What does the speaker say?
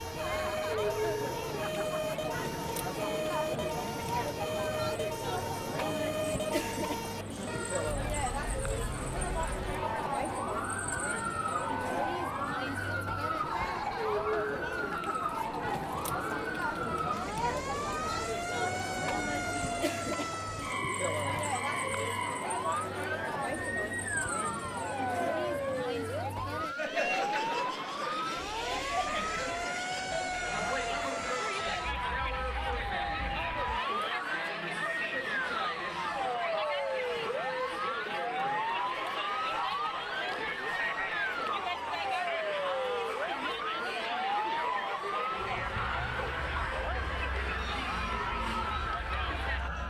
(no speech)